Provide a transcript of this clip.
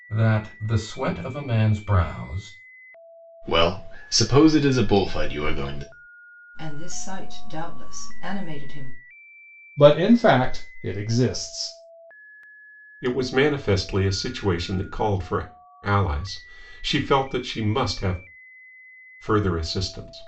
That the sweat of a man's brows... Well, suppose it is a bullfight you are going to... And this sight, doubtless, animated him. But in fact, it exists. It was manifestly a situation that called for allies. She felt that she must have further assistance.